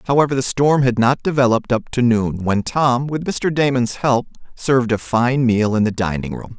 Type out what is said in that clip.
However, the storm had not developed up to noon when Tom, with Mr. Damon's help, served a fine meal in the dining room.